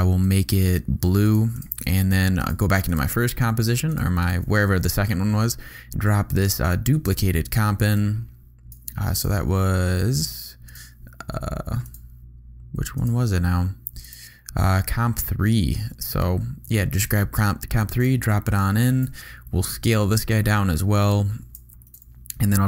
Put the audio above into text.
I will make it blue, and then I'll go back into my first composition, or my wherever the second one was, drop this duplicated comp in. So that was, which one was it now? Comp 3. So yeah, just grab comp 3, drop it on in. We'll scale this guy down as well, and then I'll